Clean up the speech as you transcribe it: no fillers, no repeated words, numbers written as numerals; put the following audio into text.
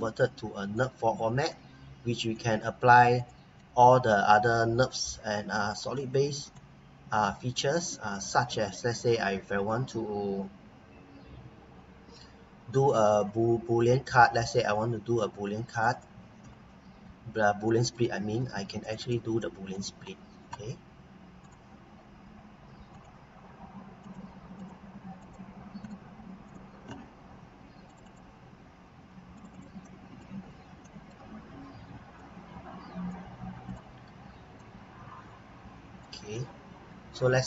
converted to a NURB format, which we can apply all the other NURBS and solid base features, such as, let's say, if I want to do a Boolean card. Let's say I want to do a Boolean card, the Boolean split. I can actually do the Boolean split. Okay. So let's